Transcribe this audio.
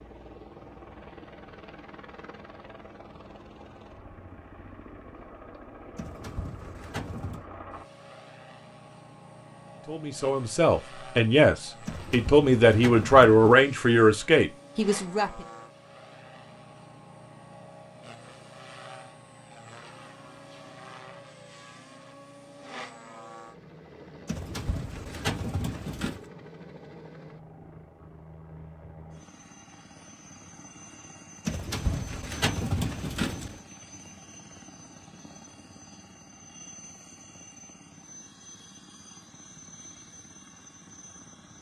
Told me so himself, and yes, he told me that he would try to arrange for your escape. He was rapid.